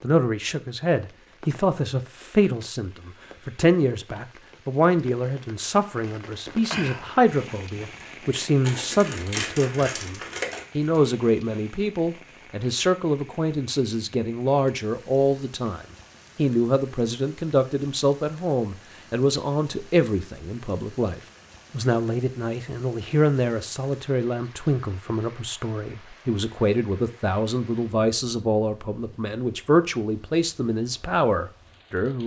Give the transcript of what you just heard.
The notary shook his head. He thought this a fatal symptom, for 10 years back a wine dealer had been suffering under a species of hydrophobia which seemed suddenly to have left him. He knows a great many people, and his circle of acquaintances is getting larger all the time. He knew how the President conducted himself at home, and was on to everything in public life. It was now late at night, and only here and there a solitary lamp twinkled from an upper story. He was acquainted with 1,000 little vices of all our public men, which virtually placed them in his power.